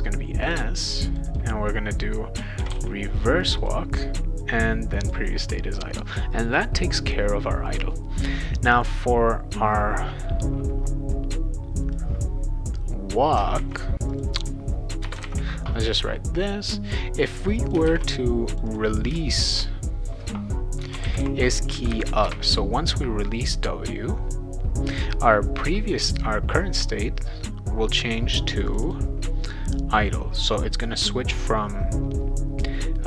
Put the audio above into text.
going to be S, and we're going to do reverse walk, and then previous state is idle, and that takes care of our idle. Now for our walk, let's just write this. If we were to release is key up, so once we release W, our current state will change to idle. So it's going to switch from